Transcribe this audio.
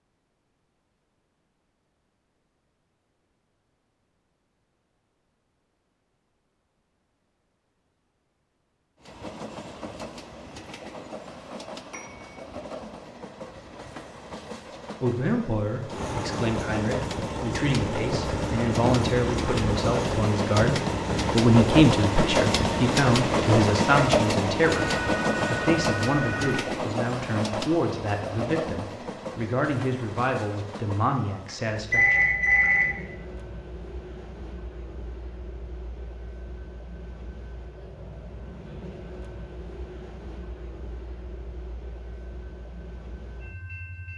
"O grandfather!" exclaimed Heinrich, retreating a pace, and involuntarily putting himself upon his guard. But when he came to the picture, he found, to his astonishment and terror, the face of one of the group was now turned towards that of the victim, regarding his revival with demoniac satisfaction.